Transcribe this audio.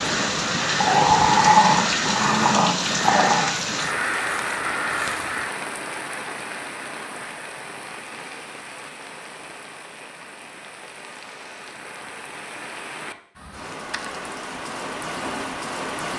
(no speech)